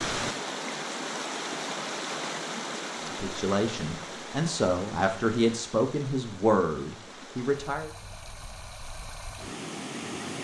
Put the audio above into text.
Capitulation. And so, after he had spoken his word, he retired.